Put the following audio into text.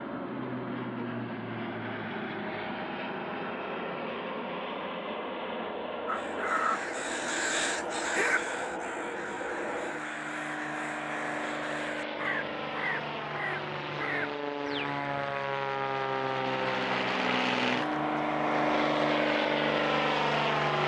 (no speech)